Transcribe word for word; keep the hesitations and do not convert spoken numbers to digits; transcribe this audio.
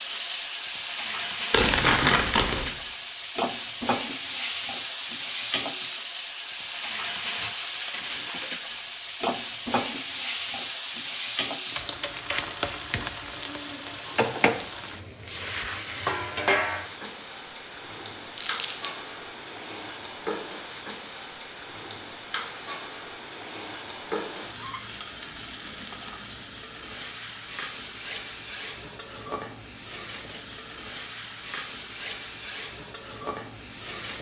(no speech)